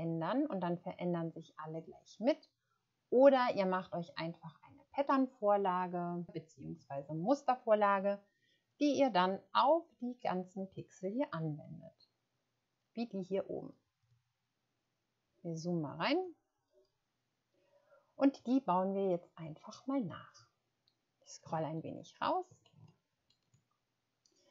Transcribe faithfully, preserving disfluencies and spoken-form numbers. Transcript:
ändern und dann verändern sich alle gleich mit. Oder ihr macht euch einfach eine Patternvorlage bzw. Mustervorlage, die ihr dann auf die ganzen Pixel hier anwendet. Wie die hier oben. Wir zoomen mal rein. Und die bauen wir jetzt einfach mal nach. Ich scrolle ein wenig raus.